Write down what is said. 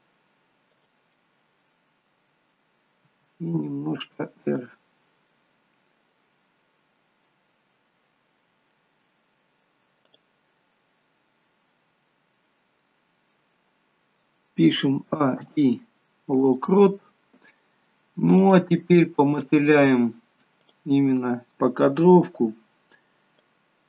И немножко R. Пишем А и локрот. Ну а теперь помотыляем именно покадровку.